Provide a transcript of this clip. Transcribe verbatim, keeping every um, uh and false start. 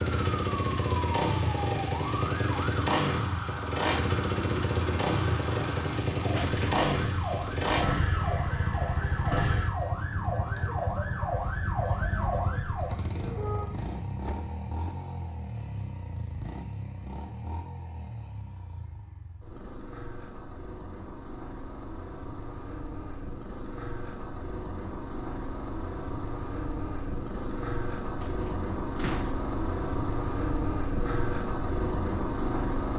(no speech)